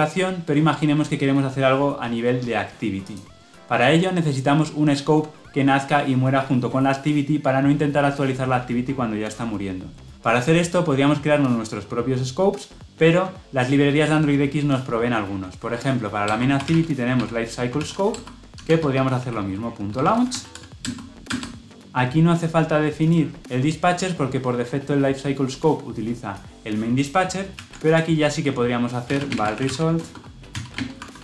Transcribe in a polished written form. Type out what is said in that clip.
Pero imaginemos que queremos hacer algo a nivel de activity. Para ello necesitamos un scope que nazca y muera junto con la activity para no intentar actualizar la activity cuando ya está muriendo. Para hacer esto podríamos crearnos nuestros propios scopes, pero las librerías de Android X nos proveen algunos. Por ejemplo, para la main activity tenemos Lifecycle Scope, que podríamos hacer lo mismo, .launch. Aquí no hace falta definir el dispatcher porque por defecto el Lifecycle Scope utiliza el main dispatcher, pero aquí ya sí que podríamos hacer val result